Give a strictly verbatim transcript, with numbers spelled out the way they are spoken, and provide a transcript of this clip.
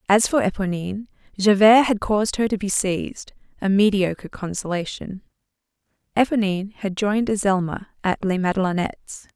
As for Eponine, Javert had caused her to be seized, a mediocre consolation. Eponine had joined Azelma at Les Madelonettes,